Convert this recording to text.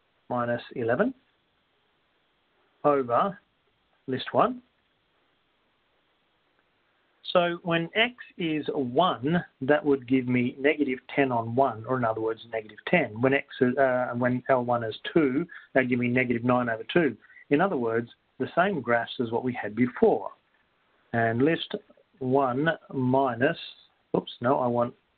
minus 11 over list 1. So when x is 1, that would give me negative 10 on 1, or in other words, negative 10. When when L1 is 2, that would give me negative 9 over 2. In other words, the same graphs as what we had before. And list 1 minus, oops, no, I want